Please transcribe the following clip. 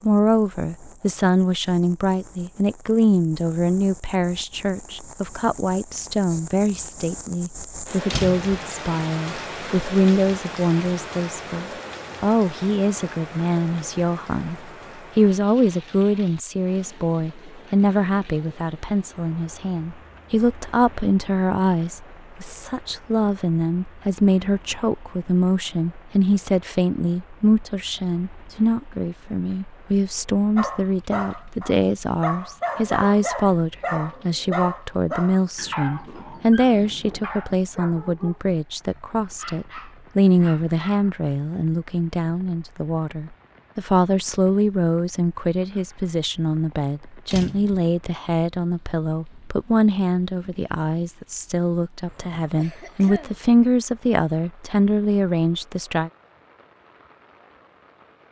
Moreover, the sun was shining brightly, and it gleamed over a new parish church of cut white stone, very stately, with a gilded spire, with windows of wondrous lacework. Oh, he is a good man, is Johann. He was always a good and serious boy, and never happy without a pencil in his hand. He looked up into her eyes, with such love in them as made her choke with emotion, and he said faintly, "Mutterchen, do not grieve for me. We have stormed the redoubt. The day is ours." His eyes followed her as she walked toward the mill stream, and there she took her place on the wooden bridge that crossed it, leaning over the handrail and looking down into the water. The father slowly rose and quitted his position on the bed, gently laid the head on the pillow, put one hand over the eyes that still looked up to heaven, and with the fingers of the other tenderly arranged the